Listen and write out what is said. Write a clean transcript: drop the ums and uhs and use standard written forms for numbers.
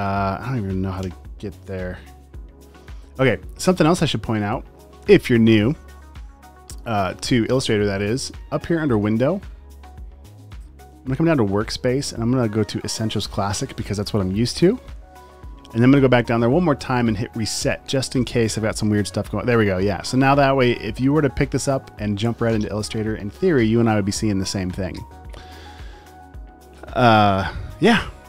I don't even know how to get there. Okay, something else I should point out, if you're new to Illustrator, that is, up here under Window, I'm gonna come down to Workspace, and I'm gonna go to Essentials Classic because that's what I'm used to. And then I'm gonna go back down there one more time and hit Reset, just in case I've got some weird stuff going on. There we go, yeah. So now that way, if you were to pick this up and jump right into Illustrator, in theory, you and I would be seeing the same thing. Yeah.